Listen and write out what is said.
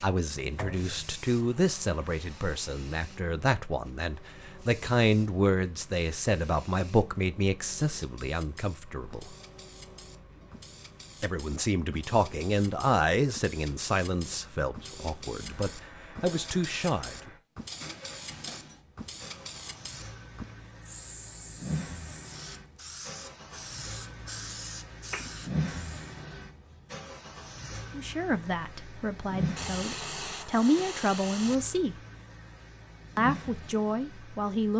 I was introduced to this celebrated person after that one, and the kind words they said about my book made me excessively uncomfortable. Everyone seemed to be talking, and I, sitting in silence, felt awkward, but I was too shy. "I'm sure of that," replied the toad. "Tell me your trouble and we'll see." Laugh with joy while he looked